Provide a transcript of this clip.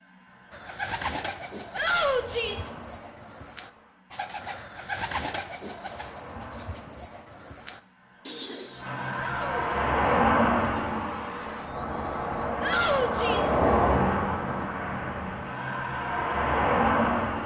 Oh, jeez! Oh, jeez!